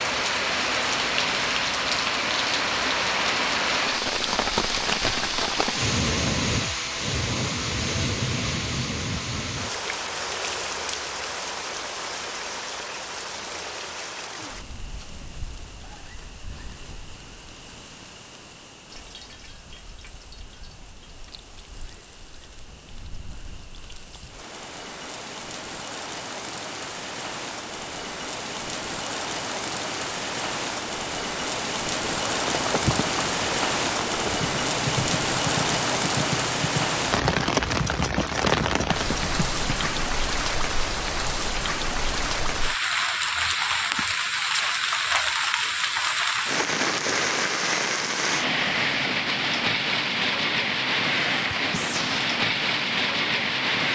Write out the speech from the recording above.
(no speech)